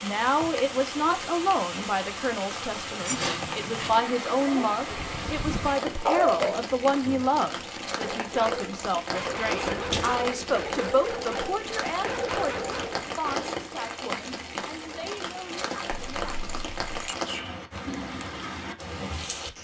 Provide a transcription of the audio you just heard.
Now it was not alone by the colonel's testament, it was by his own mark, it was by the peril of the one he loved, that he felt himself restrained. I spoke to both the porter and the porter, fond that woman, and they know nothing.